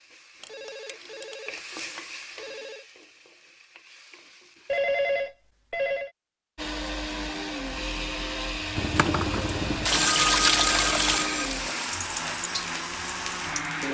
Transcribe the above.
(no speech)